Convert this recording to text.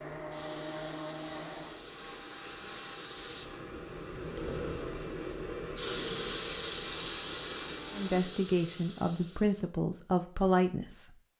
Investigation of the principles of politeness.